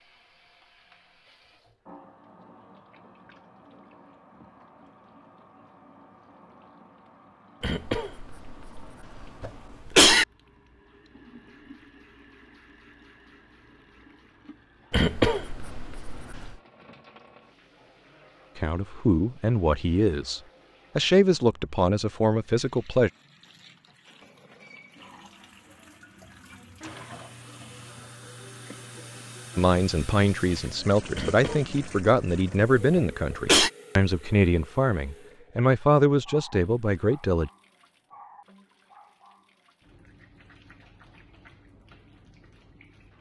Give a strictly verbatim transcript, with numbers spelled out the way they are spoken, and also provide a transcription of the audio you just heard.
Account of who and what he is. A shave is looked upon as a form of physical pleasure. Mines and pine trees and smelters, but I think he'd forgotten that he'd never been in the country. Times of Canadian farming, and my father was just able, by great diligence,